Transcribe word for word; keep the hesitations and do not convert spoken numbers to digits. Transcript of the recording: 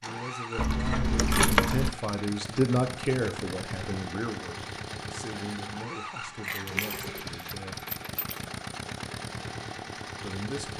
Tent fighters did not care for what happened rearward, considering that no hostile bayonet was dead. But in this